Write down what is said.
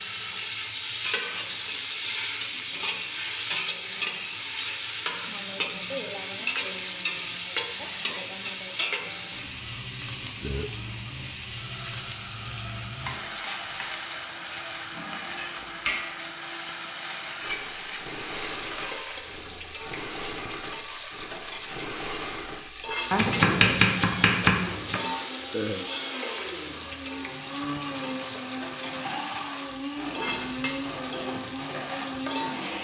(no speech)